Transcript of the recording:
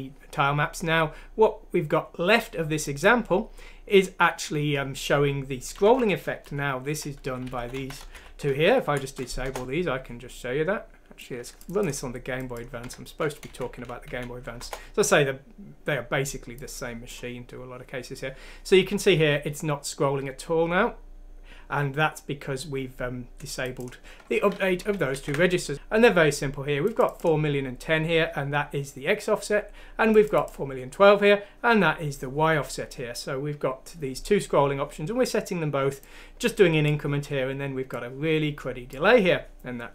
tile maps. Now what we've got left of this example is actually showing the scrolling effect. Now this is done by these two here. If I just disable these, I can just show you that. Actually, let's run this on the Game Boy Advance. I'm supposed to be talking about the Game Boy Advance. So I say they are basically the same machine to a lot of cases here. So you can see here it's not scrolling at all now. And that's because we've disabled the update of those two registers. And they're very simple here. We've got 4,010,000 here, and that is the X offset. And we've got 4,012,000 here, and that is the Y offset here. So we've got these two scrolling options, and we're setting them both, just doing an increment here, and then we've got a really cruddy delay here. And that